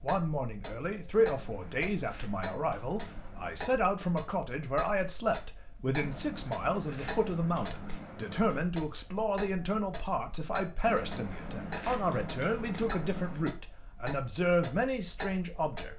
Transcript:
One morning early, 3 or 4 days after my arrival, I set out from a cottage where I had slept, within 6 miles of the foot of the mountain, determined to explore the internal parts if I perished in the attempt. On our return we took a different route, and observed many strange objects.